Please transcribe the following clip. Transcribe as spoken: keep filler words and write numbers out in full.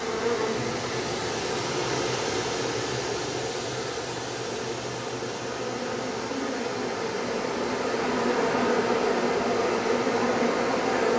(no speech)